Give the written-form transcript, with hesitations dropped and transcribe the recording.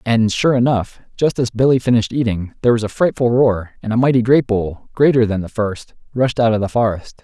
And sure enough, just as Billy finished eating, there was a frightful roar, and a mighty great bull, greater than the first, rushed out of the forest.